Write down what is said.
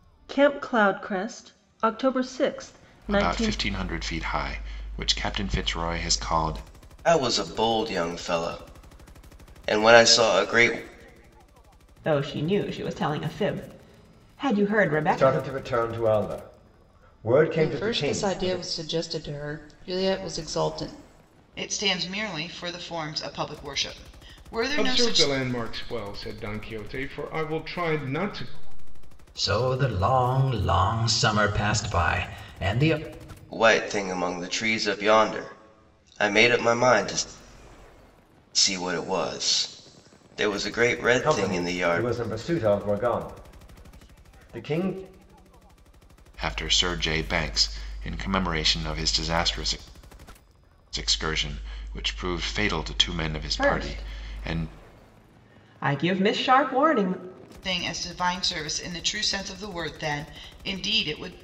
Camp Cloudcrest, October 6th, about 1,500 feet high, which Captain Fitzroy has called, I was a bold young fellow, and when I saw a great... Though she knew she was telling a fib. Had you heard Rebecca... started to return to Alva. Word came to the change. When first this idea was suggested to her, Juliet was exultant. It stands merely for the forms of public worship. Were there no such... Observe the landmarks well, said Don Quixote, for I will try not to... So the long, long summer passed by, and the... white thing among the trees up yonder. I made up my mind to see what it was. There was a great red thing in the yard. He was in pursuit of were gone. The king... After Sir J. Banks, in commemoration of his disastrous excursion, which proved fatal to 2 men of his party, and... I give Miss Sharp warning. Thing as divine service in the true sense of the word, then, indeed it would